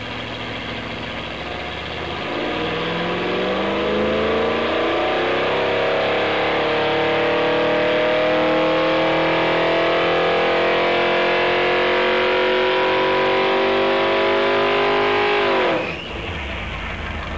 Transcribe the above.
(no speech)